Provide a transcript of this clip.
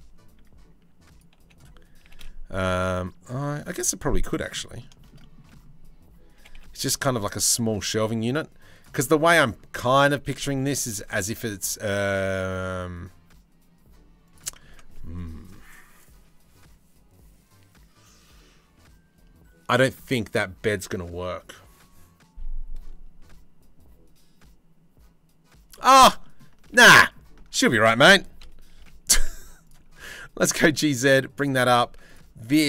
I guess it probably could actually. It's just kind of like a small shelving unit. Because the way I'm kind of picturing this is as if it's... I don't think that bed's going to work. Oh! Nah! She'll be right, mate. Let's go GZ. Bring that up.